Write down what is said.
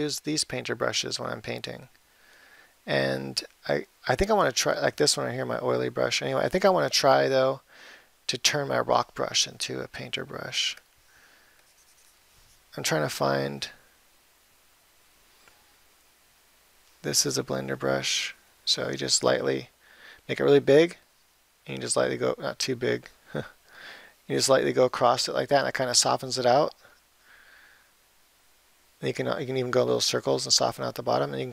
use these painter brushes when I'm painting. And I think I want to try, like this one right here, my oily brush. Anyway, I think I want to try though to turn my rock brush into a painter brush. I'm trying to find, this is a blender brush, so you just lightly make it really big, and you just lightly go, not too big, you just lightly go across it like that, and it kind of softens it out. And you can even go little circles and soften out the bottom, and you can